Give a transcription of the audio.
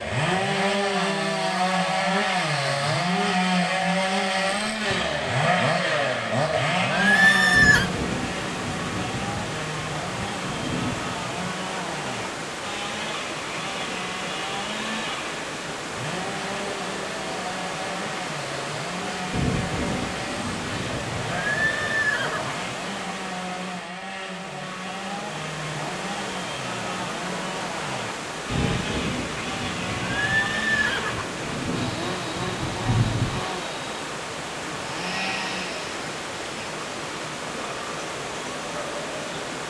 (no speech)